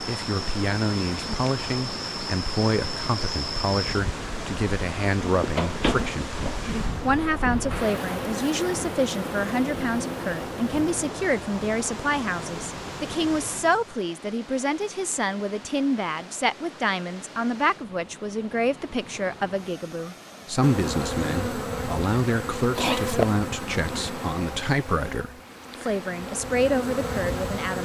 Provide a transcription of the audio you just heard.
If your piano needs polishing, employ a competent polisher to give it a hand-rubbing friction polish. 1/2 ounce of flavoring is usually sufficient for 100 pounds of curd and can be secured from dairy supply houses. The king was so pleased that he presented his son with a tin badge set with diamonds, on the back of which was engraved the picture of a gigaboo. Some businessmen allow their clerks to fill out checks on the typewriter. Flavoring is sprayed over the curd with an atom